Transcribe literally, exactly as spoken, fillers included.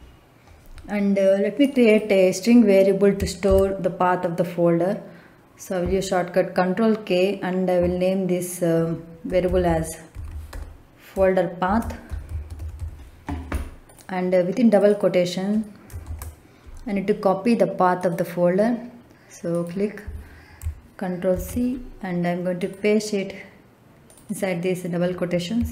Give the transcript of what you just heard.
And uh, let me create a string variable to store the path of the folder. So I will use shortcut control K and I will name this uh, variable as folder path, and uh, within double quotation I need to copy the path of the folder. So click control C and I am going to paste it inside these double quotations.